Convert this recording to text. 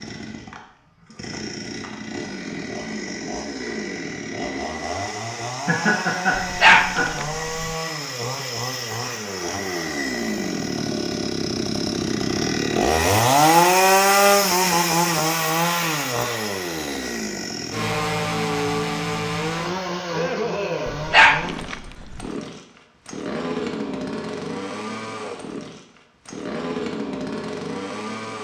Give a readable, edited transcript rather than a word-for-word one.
(no speech)